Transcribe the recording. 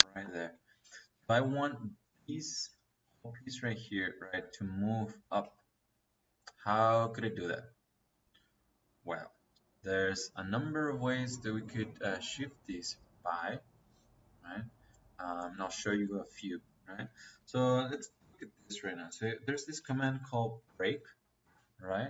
right there. If I want this whole piece right here, right, to move up, how could I do that? Well, there's a number of ways that we could shift this by, right? And I'll show you a few, right? So let's look at this right now. So there's this command called break, right?